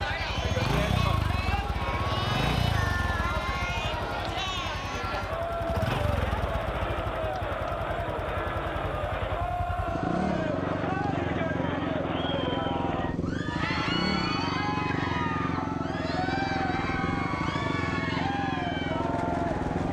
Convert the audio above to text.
(no speech)